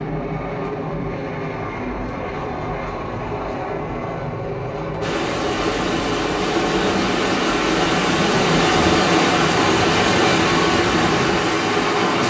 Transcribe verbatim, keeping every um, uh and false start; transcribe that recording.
(no speech)